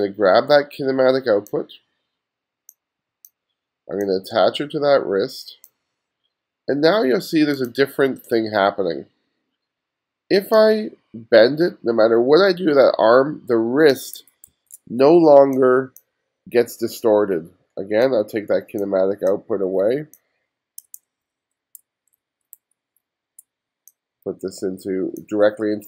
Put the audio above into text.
going to grab that kinematic output. I'm going to attach it to that wrist. And now you'll see there's a different thing happening. If I bend it, no matter what I do to that arm, the wrist no longer gets distorted. Again, I'll take that kinematic output away. Put this directly into